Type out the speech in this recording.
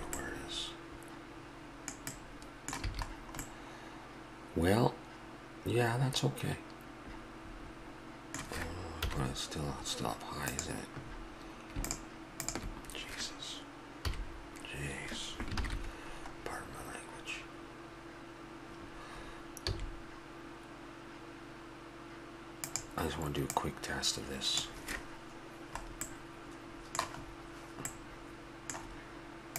Where it is. Well, yeah, that's okay. But it's still up high, isn't it? Jesus. Jeez. Pardon my language. I just want to do a quick test of this.